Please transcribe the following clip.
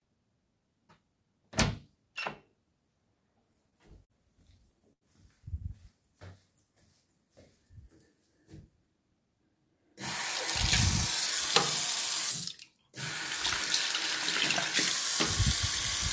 (no speech)